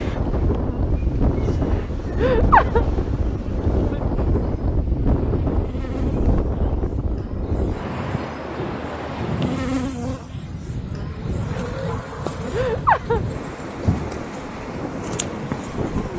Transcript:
(no speech)